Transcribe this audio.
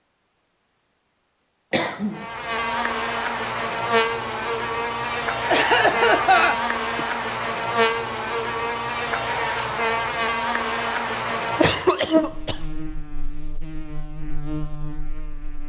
(no speech)